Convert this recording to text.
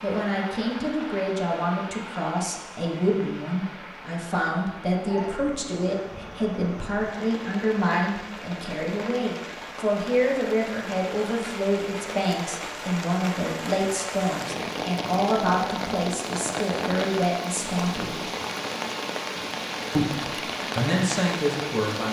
But when I came to the bridge I wanted to cross, a wooden one, I found that the approach to it had been partly undermined and carried away. For here the river had overflowed its banks in one of the late storms, and all about the place was still very wet and swampy. And then sank, as it were, by